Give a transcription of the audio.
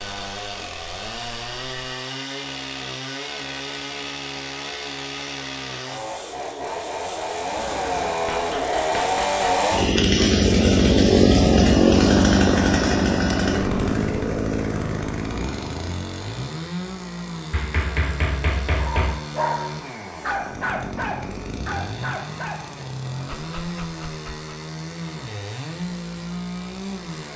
(no speech)